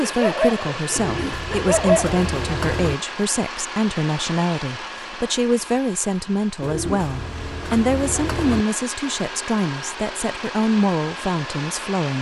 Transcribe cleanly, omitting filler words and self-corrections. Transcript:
was very critical herself. It was incidental to her age, her sex, and her nationality. But she was very sentimental as well. And there was something in Mrs. Touchette's dryness that set her own moral fountains flowing.